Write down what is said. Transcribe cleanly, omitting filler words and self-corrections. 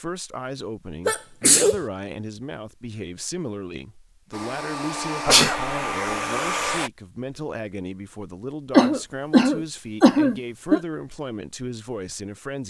first eye's opening, the other eye and his mouth behave similarly. The latter loosing upon the quiet air one shriek of mental agony before the little dog scrambled to his feet and gave further employment to his voice in a frenzy.